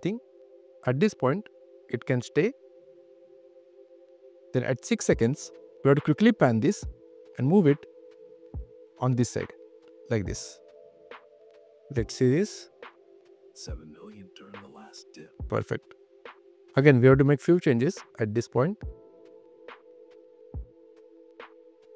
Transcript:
think at this point it can stay. Then at 6 seconds, we have to quickly pan this and move it on this side like this. Let's see this. 7 million during the last dip. Perfect. Again, we have to make few changes at this point.